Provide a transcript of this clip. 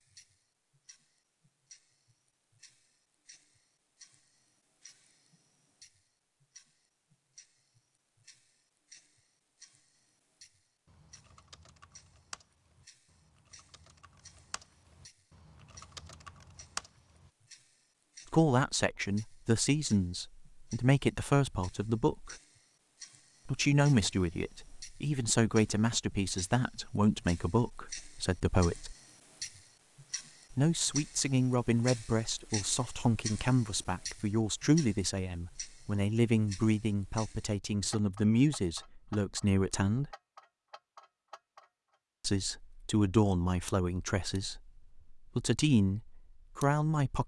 Call that section The Seasons, and make it the first part of the book. But you know, Mr. Idiot, even so great a masterpiece as that won't make a book, said the poet. No sweet-singing Robin Redbreast or soft-honking canvasback for yours truly this AM, when a living, breathing, palpitating son of the Muses lurks near at hand. To adorn my flowing tresses, but at e'en crown my pocket